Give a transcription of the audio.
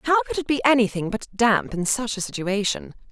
How could it be anything but damp in such a situation?